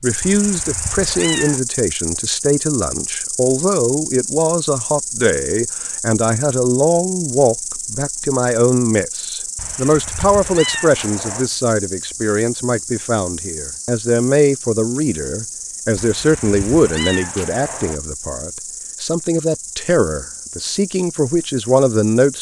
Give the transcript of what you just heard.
refused a pressing invitation to stay to lunch, although it was a hot day and I had a long walk back to my own mess. The most powerful expressions of this side of experience might be found here, as there may for the reader, as there certainly would in any good acting of the part, something of that terror, the seeking for which is one of the notes